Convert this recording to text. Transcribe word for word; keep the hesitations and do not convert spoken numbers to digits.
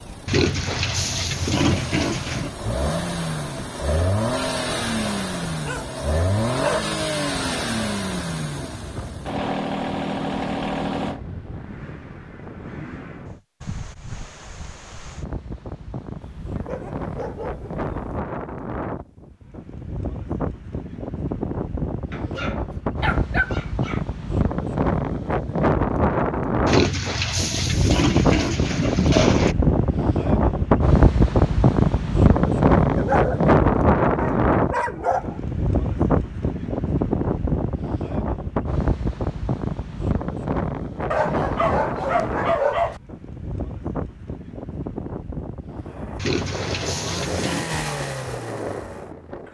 (no speech)